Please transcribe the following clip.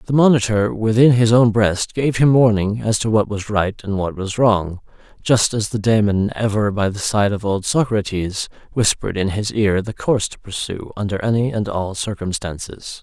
The monitor within his own breast gave him warning as to what was right and what was wrong, just as the daemon ever by the side of old Socrates whispered in his ear the course to pursue under any and all circumstances.